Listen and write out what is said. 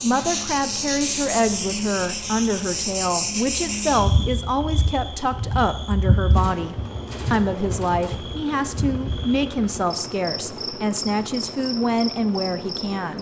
Mother crab carries her eggs with her under her tail, which itself is always kept tucked up under her body. Time of his life, he has to make himself scarce and snatch his food when and where he can.